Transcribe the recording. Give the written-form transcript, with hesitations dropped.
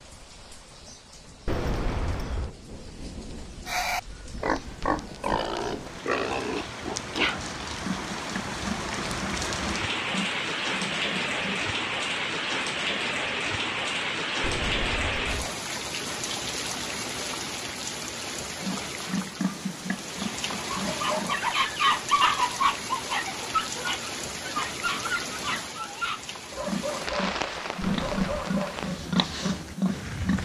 (no speech)